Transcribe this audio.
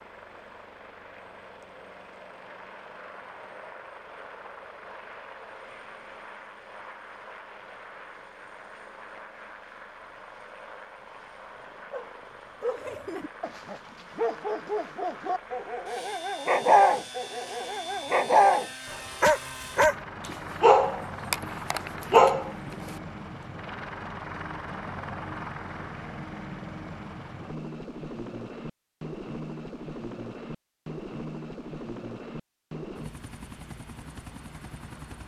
(no speech)